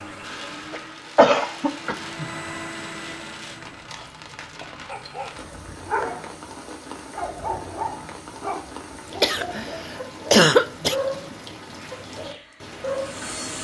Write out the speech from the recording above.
(no speech)